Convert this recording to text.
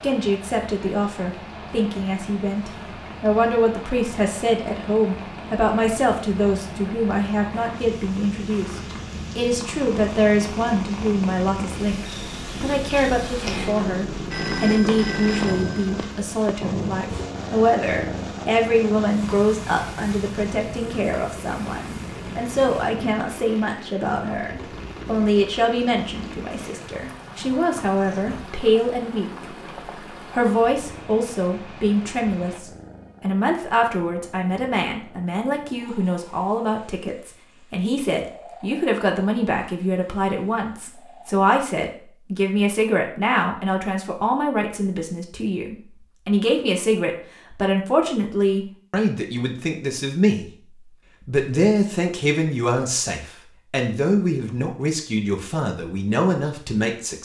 Genji accepted the offer, thinking as he went, "I wonder what the priest has said at home about myself to those to whom I have not yet been introduced. It is true that there is one to whom my lot is linked, but I care but little for her, and indeed usually lead a solitary life. However, every woman grows up under the protecting care of someone, and so I cannot say much about her. Only it shall be mentioned to my sister." She was, however, pale and weak, her voice also being tremulous. "And a month afterwards I met a man like you who knows all about tickets, and he said, you could have got the money back if you had applied at once. So I said, give me a cigarette now and I'll transfer all my rights in the business to you. And he gave me a cigarette, but unfortunately..." "Afraid that you would think this of me. But there, thank heaven, you are safe. And though we have not rescued your father, we know enough to make success.